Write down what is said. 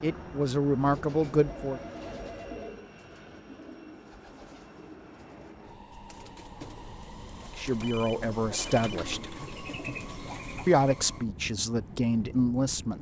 It was a remarkable good fortune. Bureau ever established. Patriotic speeches that gained enlistment.